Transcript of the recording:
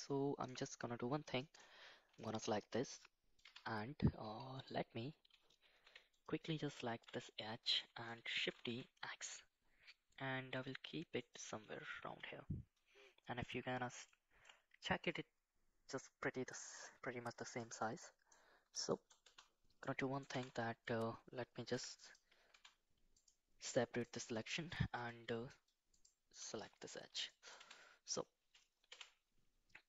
So I'm just gonna do one thing. I'm gonna select this and let me quickly just select this edge and Shift D X, and I will keep it somewhere around here. And if you can check it, it's just pretty much the same size. So I'm gonna do one thing, that let me just separate the selection and select this edge. So